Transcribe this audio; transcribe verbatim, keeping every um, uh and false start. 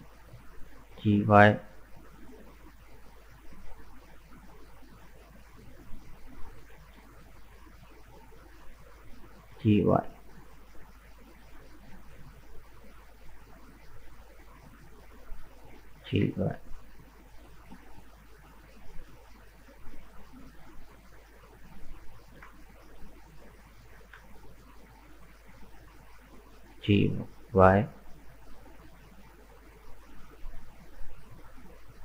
G Y G Y G Y G Y